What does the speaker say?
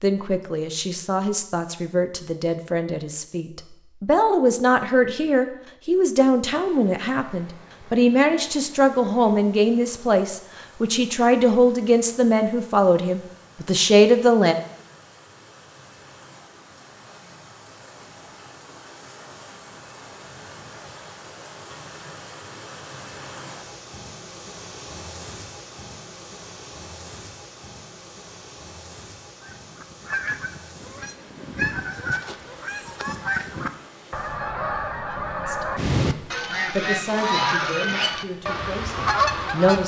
Then quickly, as she saw his thoughts revert to the dead friend at his feet. Bella was not hurt here. He was downtown when it happened, but he managed to struggle home and gain this place, which he tried to hold against the men who followed him with the shade of the lamp. But the sergeant began not to too closely. No,